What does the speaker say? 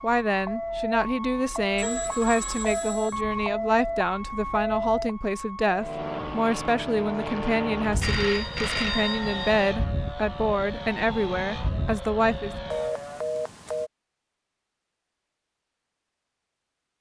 Why then, should not he do the same, who has to make the whole journey of life down to the final halting place of death, more especially when the companion has to be his companion in bed, at board, and everywhere, as the wife is.